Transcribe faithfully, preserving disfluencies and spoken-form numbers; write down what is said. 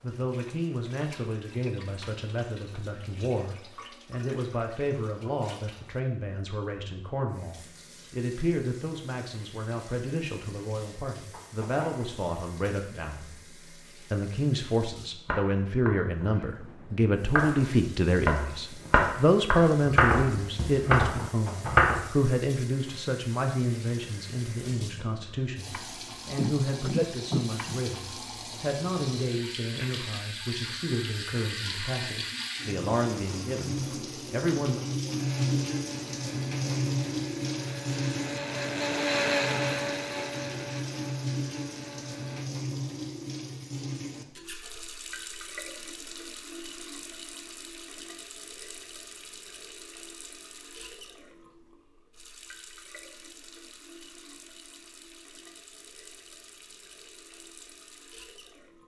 But though the king was naturally negated by such a method of conducting war, and it was by favor of law that the train bands were raised in Cornwall, it appeared that those maxims were now prejudicial to the royal party. The battle was fought on Braddock Down, and the king's forces, though inferior in number, gave a total defeat to their enemies. Those parliamentary leaders, it must be owned, who had introduced such mighty innovations into the English Constitution, and who had projected so much risk, had not engaged in an enterprise which exceeded their courage and capacity. The alarm being given, everyone